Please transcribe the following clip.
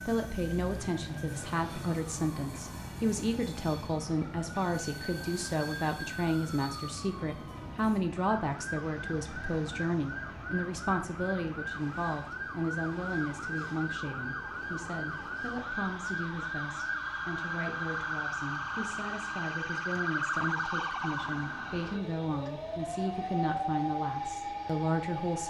Philip paid no attention to this half-uttered sentence. He was eager to tell Coulson, as far as he could do so without betraying his master's secret, how many drawbacks there were to his proposed journey, and the responsibility which it involved, and his unwillingness to leave Monkshaven. He said, Philip promised to do his best, and to write word to Robson, who, satisfied with his willingness to undertake the commission, bade him go on, and see if he could not find the larger whole